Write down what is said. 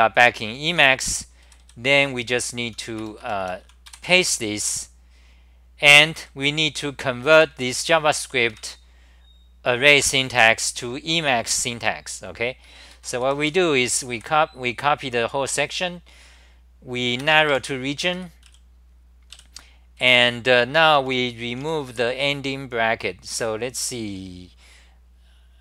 back in Emacs. Then we just need to paste this, and we need to convert this JavaScript array syntax to Emacs syntax. Okay, so what we do is we copy the whole section, we narrow to region, and now we remove the ending bracket. So let's see,